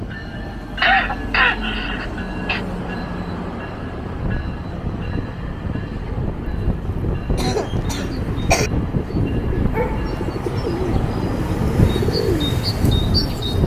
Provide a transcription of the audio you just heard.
(no speech)